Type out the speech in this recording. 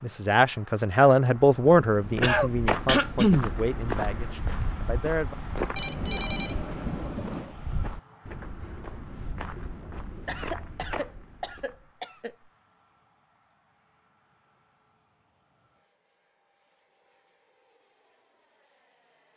Mrs. Ashe and Cousin Helen had both warned her of the inconvenient consequences of weight in baggage, and by their advice...